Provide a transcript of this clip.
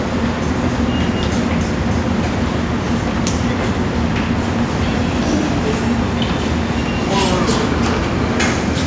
(no speech)